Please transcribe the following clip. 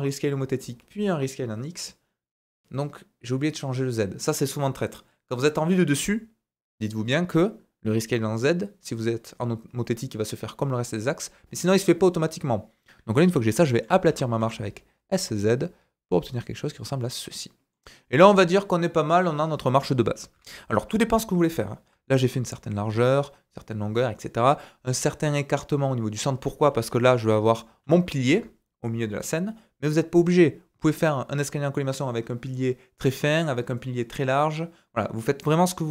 rescale homotétique, puis un rescale en X. Donc j'ai oublié de changer le Z. Ça c'est souvent traître. Quand vous êtes en vue de dessus, dites-vous bien que le rescale en Z, si vous êtes en homotétique, il va se faire comme le reste des axes, mais sinon il ne se fait pas automatiquement. Donc là, une fois que j'ai ça, je vais aplatir ma marche avec SZ pour obtenir quelque chose qui ressemble à ceci. Et là, on va dire qu'on est pas mal, on a notre marche de base. Alors tout dépend ce que vous voulez faire. Là, j'ai fait une certaine largeur, une certaine longueur, etc. Un certain écartement au niveau du centre. Pourquoi? Parce que là, je vais avoir mon pilier au milieu de la scène, mais vous n'êtes pas obligé. Vous pouvez faire un escalier en collimation avec un pilier très fin, avec un pilier très large. Voilà, vous faites vraiment ce que vous